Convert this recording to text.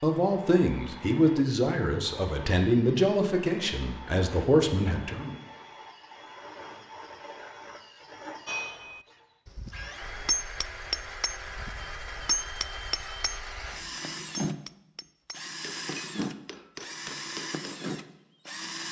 Of all things he was desirous of attending the jollification, as the horsemen had termed it.